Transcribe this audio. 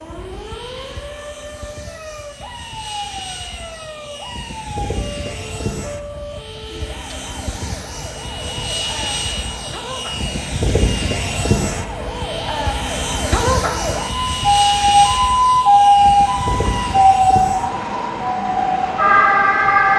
(no speech)